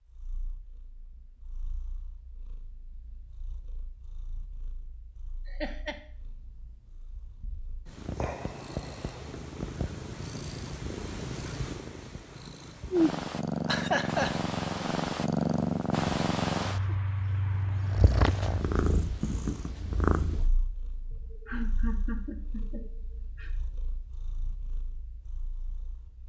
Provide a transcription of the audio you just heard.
(no speech)